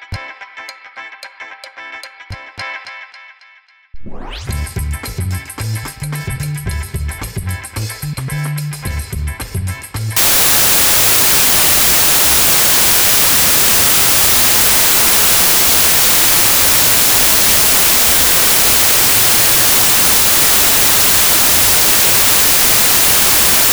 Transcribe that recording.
(no speech)